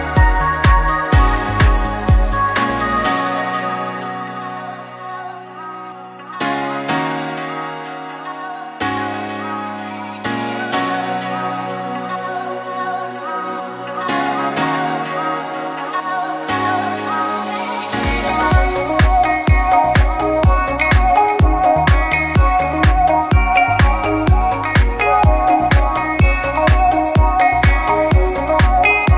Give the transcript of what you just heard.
(no speech)